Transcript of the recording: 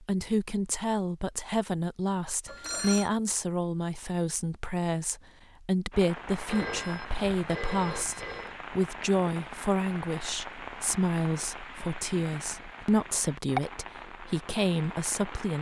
And who can tell but heaven at last may answer all my 1,000 prayers, and bid the future pay the past, with joy for anguish, smiles for tears. Not subdue it, he came a suppliant